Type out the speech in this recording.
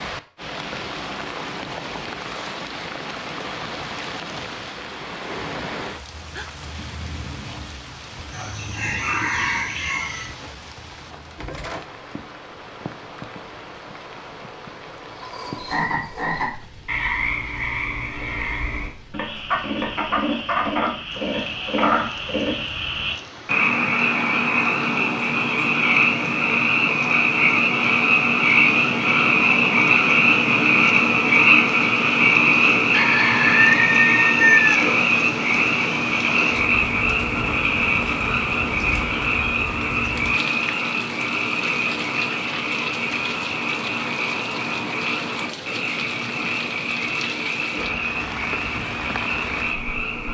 (no speech)